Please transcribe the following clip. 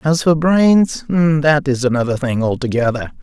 As for brains, that is another thing altogether.